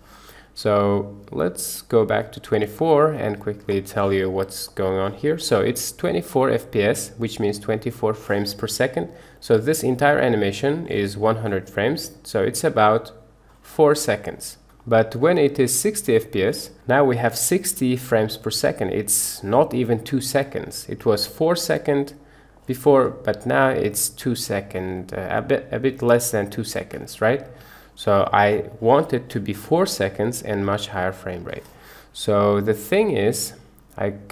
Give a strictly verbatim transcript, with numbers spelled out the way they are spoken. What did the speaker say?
So let's go back to twenty-four and quickly tell you what's going on here. So it's twenty-four F P S, which means twenty-four frames per second. So this entire animation is one hundred frames, so it's about four seconds. But when it is sixty F P S, now we have sixty frames per second. It's not even two seconds. It was four seconds before, but now it's two seconds, uh, a bit, a bit less than two seconds, right? So I want it to be four seconds and much higher frame rate. So the thing is, I